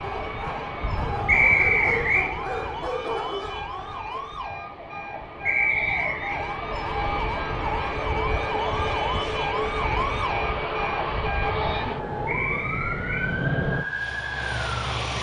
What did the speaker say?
(no speech)